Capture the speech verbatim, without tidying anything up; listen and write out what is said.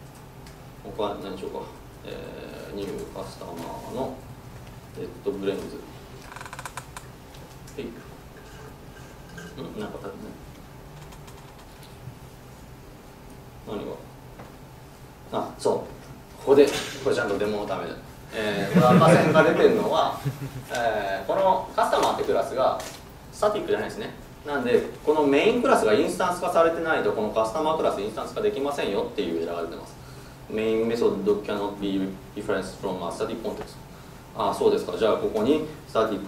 他何でしょうか、えー、ニューカスタマーのレッドブレンズ。はい。うん、なんか足りない。何があ、そう。ここで、これちゃんとデモのためで。えー、これ赤線が出てるのは、えー、このカスタマーってクラスがスタティックじゃないですね。なんで、このメインクラスがインスタンス化されてないと、このカスタマークラスインスタンス化できませんよっていうエラーが出てます。メインメソッド cannot be referenced from a static context。ああ、そうですか。じゃあ、ここにスタティッ